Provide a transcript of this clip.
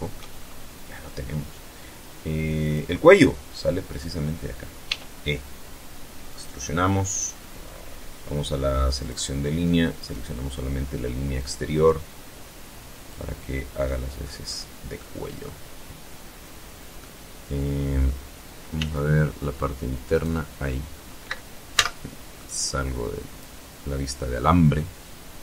Ya lo tenemos. El cuello sale precisamente de acá. Extrusionamos. Vamos a la selección de línea. Seleccionamos solamente la línea exterior para que haga las veces de cuello. Vamos a ver la parte interna. Ahí salgo de la vista de alambre.